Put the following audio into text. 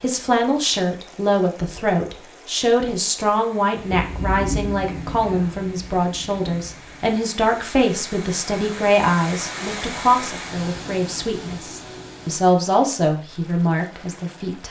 His flannel shirt, low at the throat, showed his strong white neck rising like a column from his broad shoulders, and his dark face with the steady gray eyes looked across at her with grave sweetness. "Themselves also," he remarked, as their feet